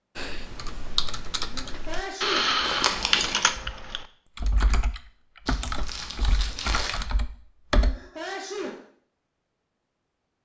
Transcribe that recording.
(no speech)